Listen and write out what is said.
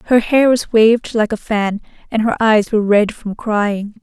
Her hair was waved like a fan, and her eyes were red from crying.